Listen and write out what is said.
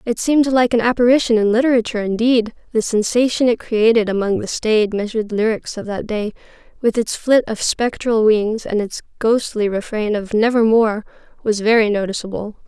It seemed like an apparition in literature indeed. The sensation it created among the staid, measured lyrics of that day, with its flit of spectral wings and its ghostly refrain of nevermore, was very noticeable.